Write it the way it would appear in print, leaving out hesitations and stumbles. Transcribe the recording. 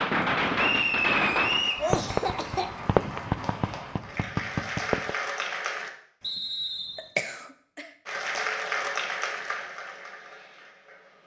(no speech)